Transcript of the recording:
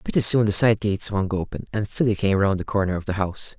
Pretty soon the side gates swung open, and Philly came around the corner of the house.